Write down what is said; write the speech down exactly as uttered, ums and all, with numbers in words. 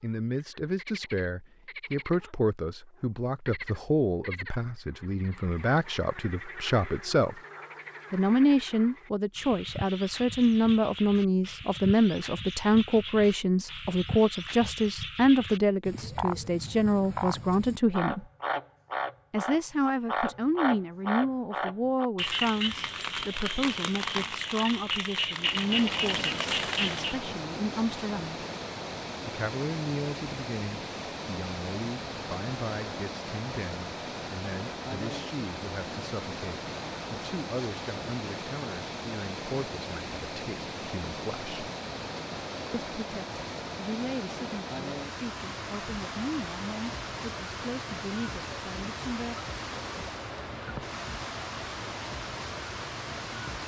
In the midst of his despair, he approached Porthos, who blocked up the whole of the passage leading from the back shop to the shop itself. The nomination was the choice out of a certain number of nominees of the members of the town corporations, of the courts of justice, and of the delegates to the States General was granted to him. As this, however, could only mean a renewal of the war with France, the proposal met with strong opposition in many quarters, and especially in Amsterdam. The cavalry kneels at the beginning, the young lady by and by gets tamed down, and then it is she who has to supplicate. The two others got under the counters, fearing Porthos might have a taste for human flesh. This pretext to delay the signature of the treaty, hoping that meanwhile Mons, which was closely beleaguered by Luxemburg,